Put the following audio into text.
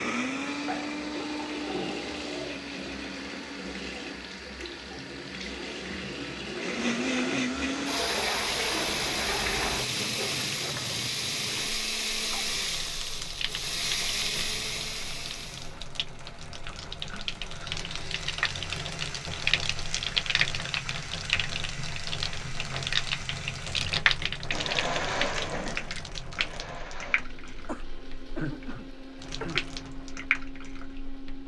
(no speech)